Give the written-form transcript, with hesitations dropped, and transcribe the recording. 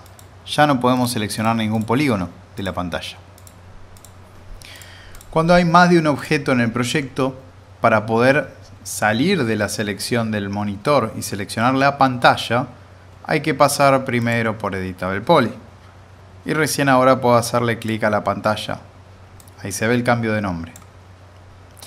ya no podemos seleccionar ningún polígono de la pantalla. Cuando hay más de un objeto en el proyecto, para poder salir de la selección del monitor y seleccionar la pantalla, hay que pasar primero por Editable Poly. Y recién ahora puedo hacerle clic a la pantalla. Ahí se ve el cambio de nombre.